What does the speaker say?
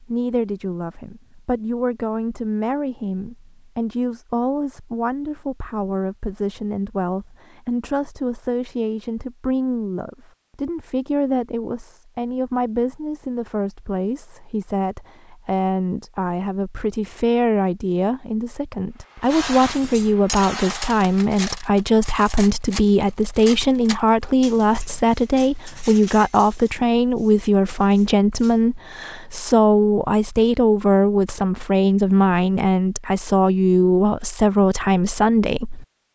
Neither did you love him. But you were going to marry him, and use all his wonderful power of position and wealth and trust to association to bring love. "Didn't figure that it was any of my business in the first place," he said, "and I have a pretty fair idea in the second. I was watching for you about this time, and I just happened to be at the station in Hartley last Saturday when you got off the train with your fine gentleman. So I stayed over with some friends of mine, and I saw you several times Sunday.